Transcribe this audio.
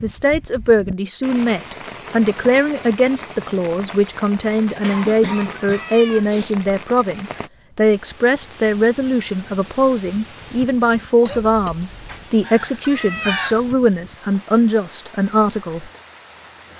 The states of Burgundy soon met, and declaring against the clause which contained an engagement for alienating their province, they expressed their resolution of opposing, even by force of arms, the execution of so ruinous and unjust an article.